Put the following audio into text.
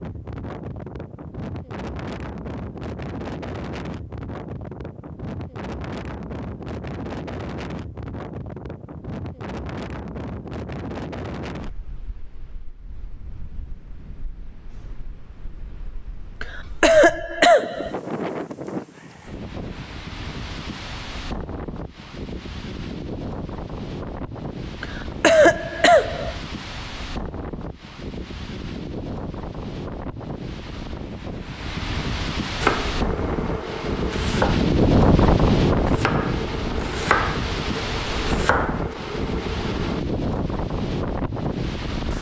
(no speech)